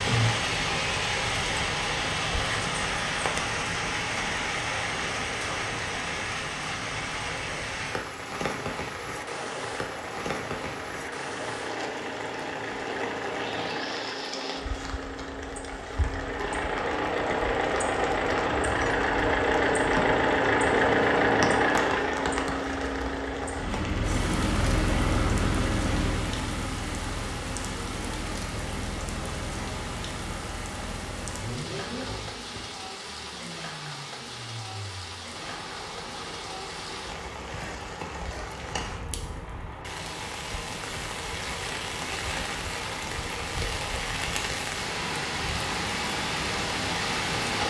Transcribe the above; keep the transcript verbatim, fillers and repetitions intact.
(no speech)